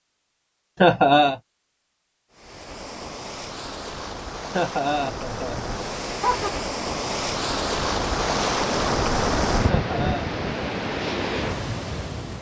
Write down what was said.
(no speech)